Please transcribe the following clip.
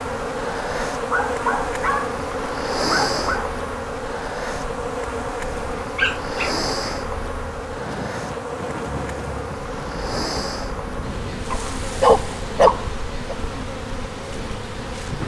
(no speech)